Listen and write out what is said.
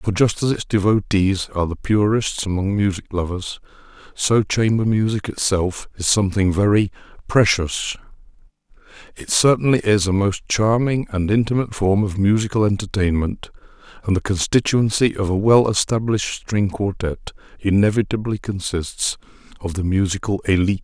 For just as its devotees are the purists among music lovers, so chamber music itself is something very precious. It certainly is a most charming and intimate form of musical entertainment, and the constituency of a well-established string quartet inevitably consists of the musical elite.